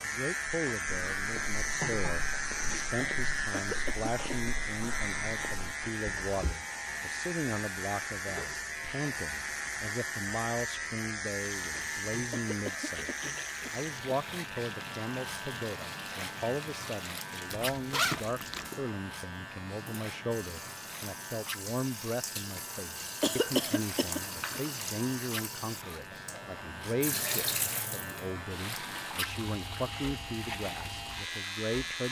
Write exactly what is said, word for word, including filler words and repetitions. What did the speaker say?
great polar bear lived next door and spent his time splashing in and out of a pool of water, or sitting on a block of ice, panting as if the mild spring day was blazing midsummer. I was walking toward the Camel's Pagoda when all of a sudden a long, dark, curling thing came over my shoulder, and I felt warm breath in my face. It could be anything but face danger and conquer it, like a brave ship, said the old biddy, as she went clucking through the grass with her gray